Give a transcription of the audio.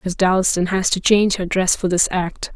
Ms. Dallaston has to change her dress for this act.